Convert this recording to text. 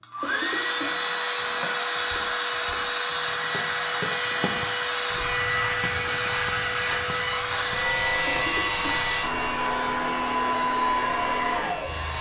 (no speech)